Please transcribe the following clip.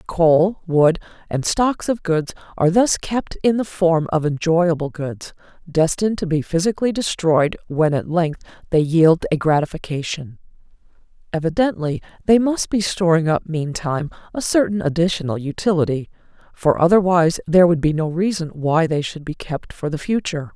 Coal, wood, and stocks of goods are thus kept in the form of enjoyable goods, destined to be physically destroyed when at length they yield a gratification. Evidently, they must be storing up meantime a certain additional utility, for otherwise there would be no reason why they should be kept for the future.